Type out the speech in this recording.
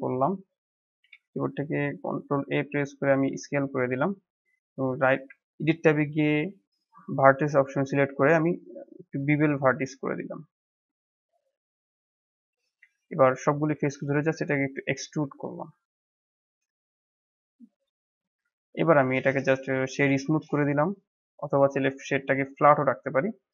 করলাম, কিবোর্ড থেকে কন্ট্রোল এ প্রেস করে আমি স্কেল করে দিলাম। তো রাইট এডিট ট্যাবে গিয়ে ভার্টেক্স অপশন সিলেক্ট করে আমি একটু বিবেল ভার্টেক্স করে দিলাম। এবার সবগুলি ফেসকে ধরে যাচ্ছে, এটাকে একটু এক্সট্রুড করলাম। এবার আমি এটাকে জাস্ট শেড স্মুথ করে দিলাম, অথবা চাইলে শেডটাকে ফ্ল্যাটও রাখতে পারি।